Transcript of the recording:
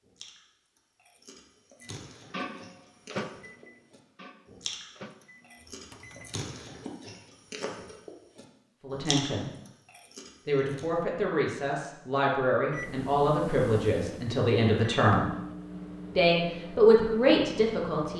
Full attention. They were to forfeit their recess, library, and all other privileges until the end of the term. But with great difficulty,